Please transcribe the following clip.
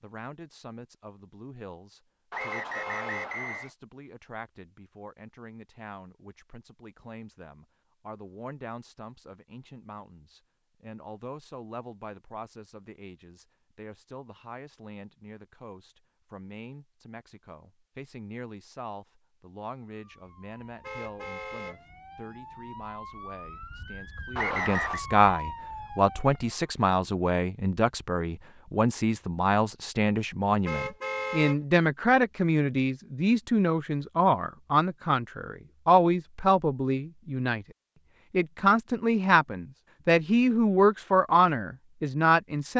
the rounded summits of the Blue Hills, to which the eye is irresistibly attracted before entering the town which principally claims them, are the worn-down stumps of ancient mountains, and although so levelled by the process of the ages, they are still the highest land near the coast from Maine to Mexico. Facing nearly south, the long ridge of Manomet Hill in Plymouth, 33 miles away, stands clear against the sky, while 26 miles away in Duxbury one sees the Miles Standish Monument. In democratic communities, these two notions are, on the contrary, always palpably united. It constantly happens that he who works for honor is not incentivized